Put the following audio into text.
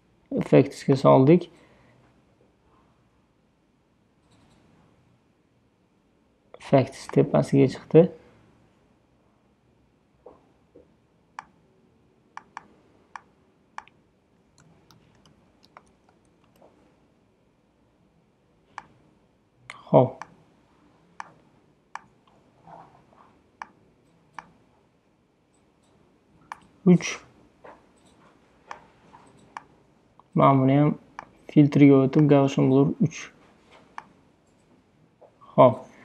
Effectsga soldik. Effects tepasiga chiqdi. Xo'p. Ben bunu ham filtrga o'tib Gaussian Blur 3. Xo'p.